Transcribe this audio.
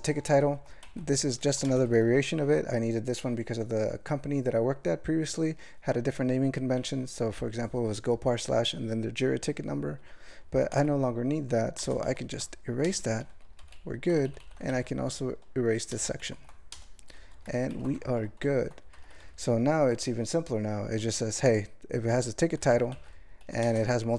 ticket title. This is just another variation of it. I needed this one because of the company that I worked at previously had a different naming convention. So for example, it was Gopar / and then the Jira ticket number, but I no longer need that. So I can just erase that. We're good. And I can also erase this section and we are good. So now it's even simpler now. It just says, hey, if it has a ticket title and it has multiple